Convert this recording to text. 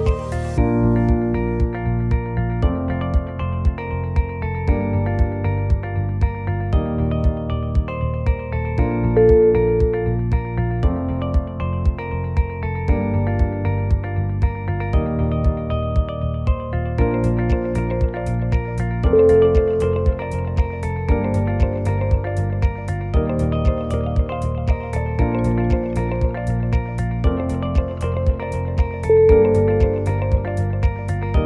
(no speech)